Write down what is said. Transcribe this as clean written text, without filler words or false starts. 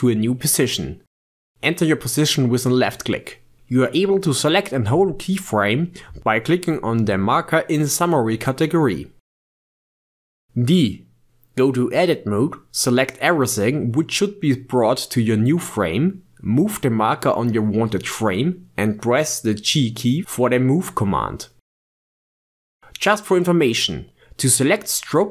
to a new position. Enter your position with a left click. You are able to select and hold a keyframe by clicking on the marker in the summary category. D. Go to edit mode, select everything which should be brought to your new frame, move the marker on your wanted frame and press the G key for the move command. Just for information, to select stroke